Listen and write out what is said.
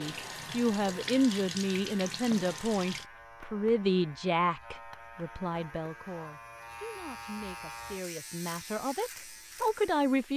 You have injured me in a tender point. Prithee, Jack, replied Belcour, do not make a serious matter of it. How could I refuse?